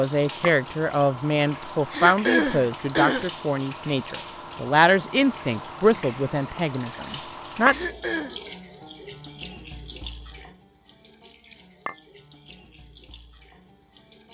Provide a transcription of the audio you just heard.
was a character of man profoundly opposed to Dr. Corney's nature. The latter's instincts bristled with antagonism. Not...